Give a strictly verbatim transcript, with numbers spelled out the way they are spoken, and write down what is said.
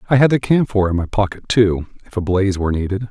I had the camphor in my pocket too, if a blaze were needed.